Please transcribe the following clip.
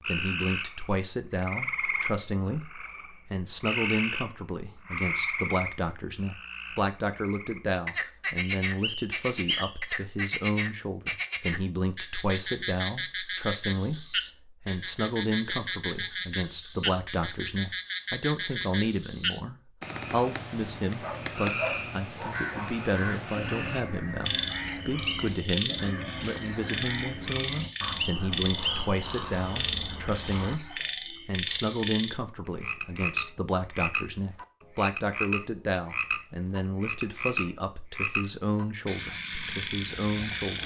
Then he blinked twice at Dal, trustingly, and snuggled in comfortably against the Black Doctor's neck. Black Doctor looked at Dal, and then lifted Fuzzy up to his own shoulder. Then he blinked twice at Dal, trustingly, and snuggled in comfortably against the Black Doctor's neck. I don't think I'll need him anymore. I'll miss him, but I think it would be better if I don't have him now. Be good to him and let me visit him once in a while. Then he blinked twice at Dal, trustingly, and snuggled in comfortably against the Black Doctor's neck. Black Doctor looked at Dal, and then lifted Fuzzy up to his own shoulder.